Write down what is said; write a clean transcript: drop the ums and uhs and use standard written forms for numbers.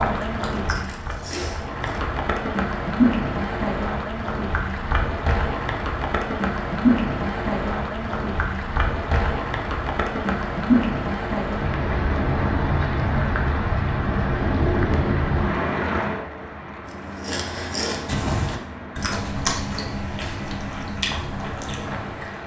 (no speech)